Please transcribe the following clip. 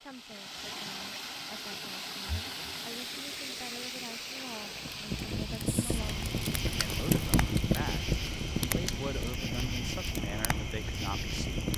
Something at that time. I was using that little house wall and some of them along. That, they would over them in such a manner that they could not be seen.